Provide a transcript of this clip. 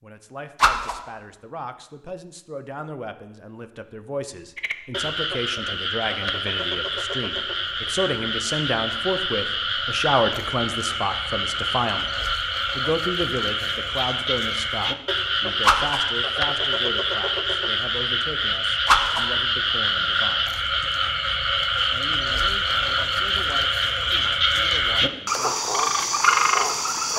When its lifeblood bespatters the rocks, the peasants throw down their weapons and lift up their voices in supplication to the dragon divinity of the stream, exhorting him to send down forthwith a shower to cleanse the spot from its defilement. They go through the village, the clouds go in the sky. We go faster, faster go the clouds. They have overtaken us and wetted the corn and the vine. And in the meantime, there's a white